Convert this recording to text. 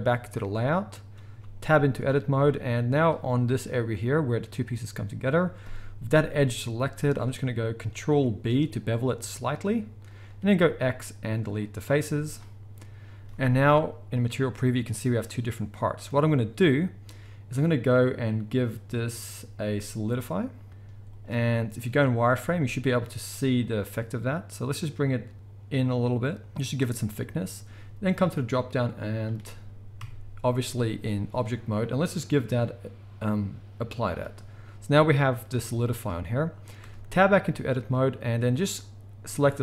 back to the layout, tab into edit mode, and now on this area here where the two pieces come together, with that edge selected, I'm just going to go Control B to bevel it slightly, and then go X and delete the faces. And now in material preview, you can see we have two different parts. What I'm going to do is I'm going to go and give this a solidify. And if you go in wireframe, you should be able to see the effect of that. So let's just bring it in a little bit, just to give it some thickness. Then come to the drop down and obviously in object mode, and let's just give that, apply that. So now we have the solidify on here. Tab back into edit mode and then just select the